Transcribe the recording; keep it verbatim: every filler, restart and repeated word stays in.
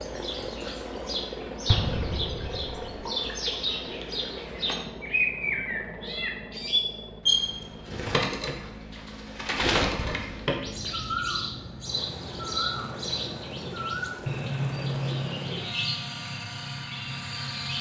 (no speech)